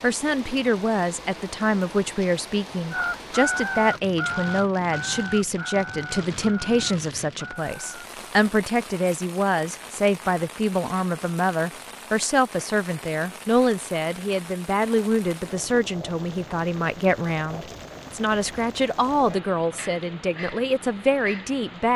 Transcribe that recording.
Her son Peter was, at the time of which we are speaking, just at that age when no lad should be subjected to the temptations of such a place. Unprotected as he was, save by the feeble arm of a mother, herself a servant there, Nolan said he had been badly wounded, but the surgeon told me he thought he might get round. "It's not a scratch at all," the girl said indignantly. "It's a very deep bash."